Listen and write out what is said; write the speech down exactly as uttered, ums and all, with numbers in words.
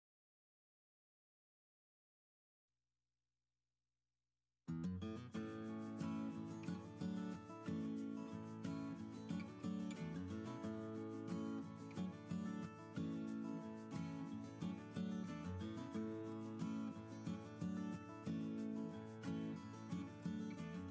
(no speech)